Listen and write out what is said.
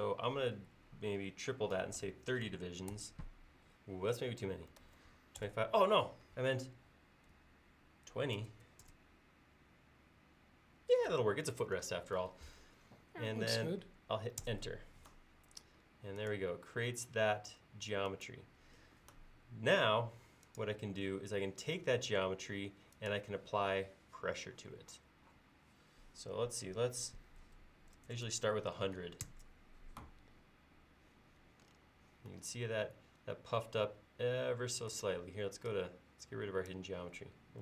So I'm going to maybe triple that and say 30 divisions. Ooh, that's maybe too many. 25. Oh, no. I meant 20. Yeah, that'll work. It's a footrest after all. And then good. I'll hit enter. And there we go. It creates that geometry. Now, what I can do is I can take that geometry and I can apply pressure to it. So let's see. I usually start with 100. You can see that puffed up ever so slightly. Here, let's get rid of our hidden geometry.